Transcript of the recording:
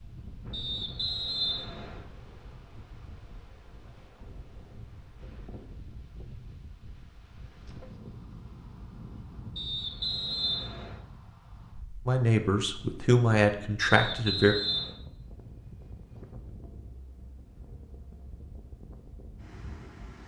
My neighbors, with whom I had contracted a very...